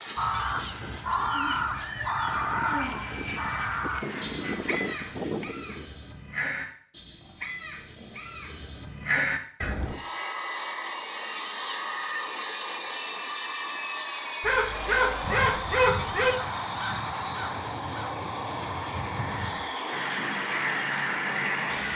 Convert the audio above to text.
(no speech)